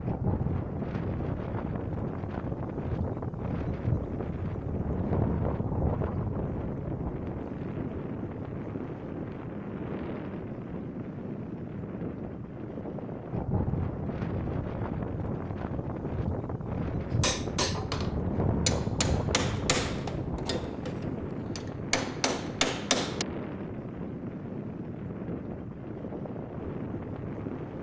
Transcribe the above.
(no speech)